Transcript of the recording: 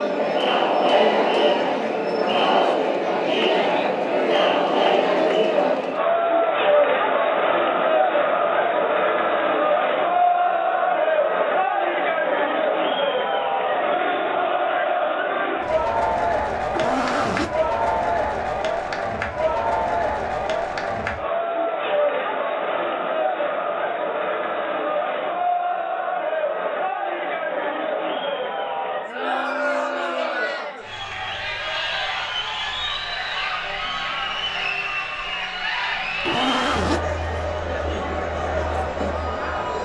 (no speech)